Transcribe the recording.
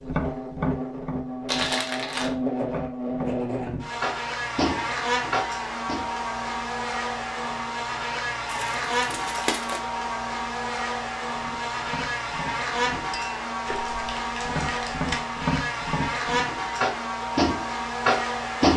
(no speech)